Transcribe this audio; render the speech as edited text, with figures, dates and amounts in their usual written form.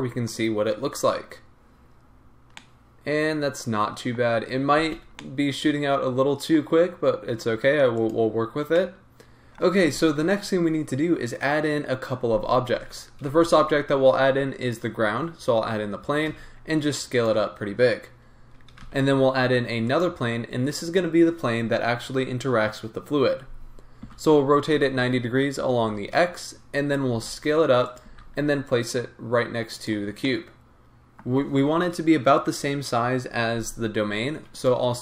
we can see what it looks like. And that's not too bad. It might be shooting out a little too quick, but it's okay. We'll work with it. Okay, so the next thing we need to do is add in a couple of objects. The first object that we'll add in is the ground, so I'll add in the plane and just scale it up pretty big. And then we'll add in another plane, and this is going to be the plane that actually interacts with the fluid. So we'll rotate it 90 degrees along the X, and then we'll scale it up and then place it right next to the cube. We want it to be about the same size as the domain, so I'll